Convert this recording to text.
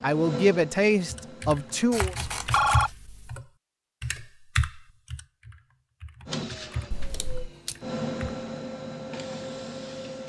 I will give a taste of 2.